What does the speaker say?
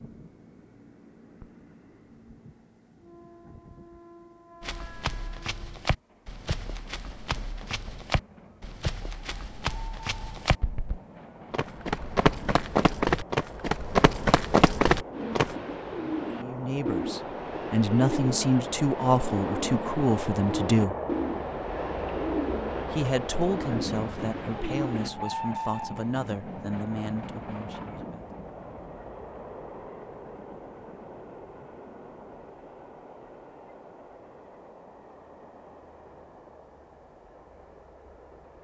Neighbors, and nothing seemed too awful or too cruel for them to do. He had told himself that her paleness was from thoughts of another than the man to whom she was with.